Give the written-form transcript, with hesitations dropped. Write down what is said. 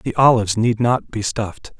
The olives need not be stuffed.